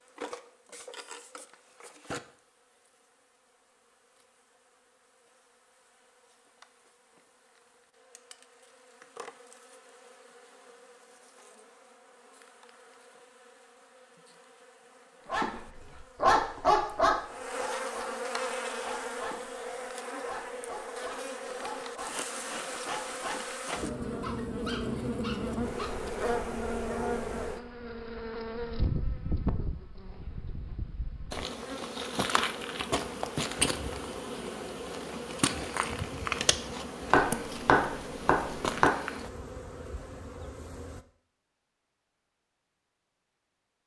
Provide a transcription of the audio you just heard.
(no speech)